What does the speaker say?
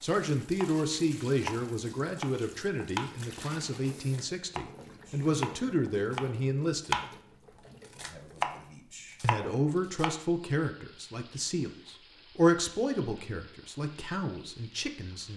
Sergeant Theodore C. Glazier was a graduate of Trinity in the class of 1860 and was a tutor there when he enlisted. Had over-trustful characters like the SEALs, or exploitable characters like cows and chickens and